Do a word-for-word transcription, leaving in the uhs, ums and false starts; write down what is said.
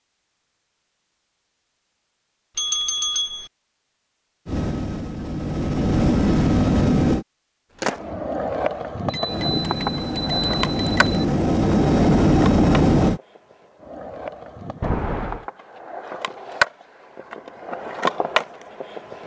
(no speech)